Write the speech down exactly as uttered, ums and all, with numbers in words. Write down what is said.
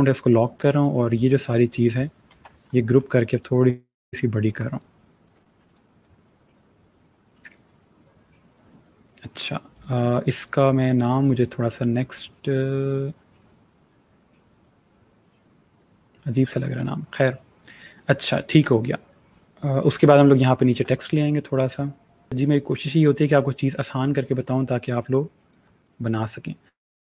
इसको लॉक कर रहा हूँ और ये जो सारी चीज़ है ये ग्रुप करके थोड़ी सी बड़ी कर रहा हूँ। अच्छा, आ, इसका मैं नाम मुझे थोड़ा सा नेक्स्ट अजीब सा लग रहा नाम, खैर अच्छा ठीक हो गया। आ, उसके बाद हम लोग यहाँ पे नीचे टेक्स्ट ले आएंगे थोड़ा सा। जी मेरी कोशिश ये होती है कि आपको चीज़ आसान करके बताऊँ ताकि आप लोग बना सकें।